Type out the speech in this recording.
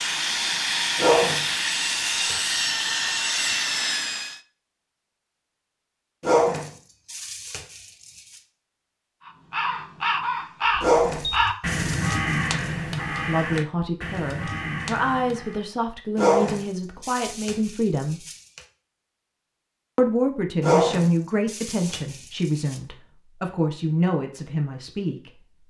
Lovely haughty cur, her eyes with their soft gloom meeting his with quiet maiden freedom. Lord Warburton has shown you great attention, she resumed. Of course you know it's of him I speak.